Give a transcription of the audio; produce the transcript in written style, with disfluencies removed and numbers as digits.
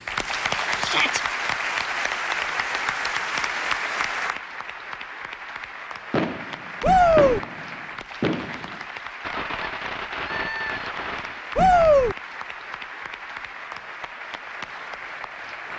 Shit. Woo! Woo!